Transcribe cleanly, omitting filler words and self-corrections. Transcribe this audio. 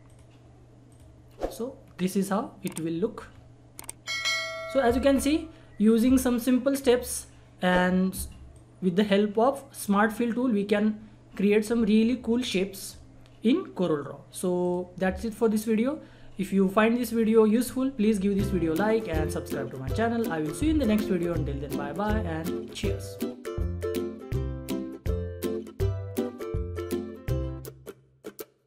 So this is how it will look. So as you can see, using some simple steps and with the help of Smart Fill tool, we can create some really cool shapes in CorelDRAW. So that's it for this video. If you find this video useful, please give this video a like and subscribe to my channel. I will see you in the next video. Until then, bye bye and cheers.